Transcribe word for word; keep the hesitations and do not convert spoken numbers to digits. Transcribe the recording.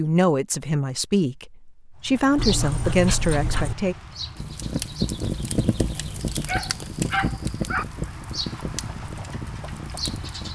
You know it's of him I speak. She found herself against her expectations.